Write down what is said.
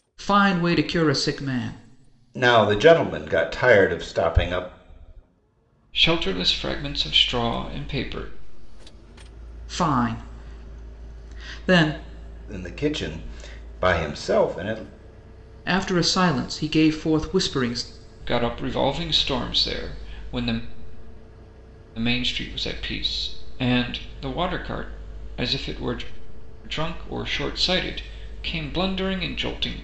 Fine way to cure a sick man. Now the gentleman got tired of stopping up shelterless fragments of straw and paper. Fine. Then, in the kitchen, by himself in it, after a silence he gave forth whisperings, got up revolving storms there, when the main street was at peace, and the water cart, as if it were drunk or short-sighted, came blundering and jolting